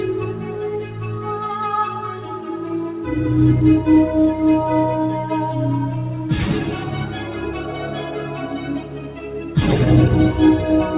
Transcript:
(no speech)